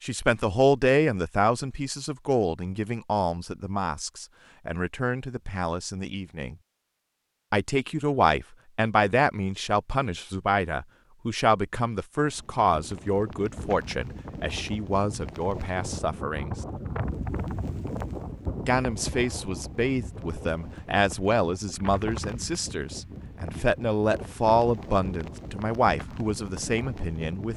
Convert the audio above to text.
She spent the whole day and the 1,000 pieces of gold in giving alms at the mosques, and returned to the palace in the evening. I take you to wife, and by that means shall punish Zubaydah, who shall become the first cause of your good fortune, as she was of your past sufferings." Ghanim's face was bathed with them, as well as his mother's and sisters', and Fetnah let fall abundance to my wife, who was of the same opinion with